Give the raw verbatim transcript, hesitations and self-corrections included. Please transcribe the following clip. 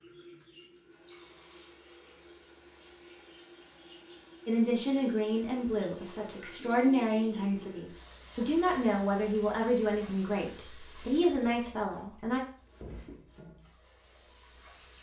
In addition, a green and blue of such extraordinary intensity. I do not know whether he will ever do anything great, but he is a nice fellow, and I